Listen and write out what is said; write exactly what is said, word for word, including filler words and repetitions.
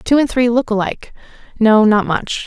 Two and three look alike. No, not much.